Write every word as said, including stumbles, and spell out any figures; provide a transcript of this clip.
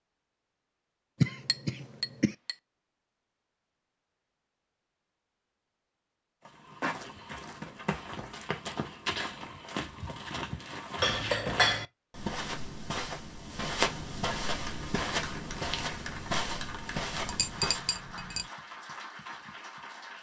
(no speech)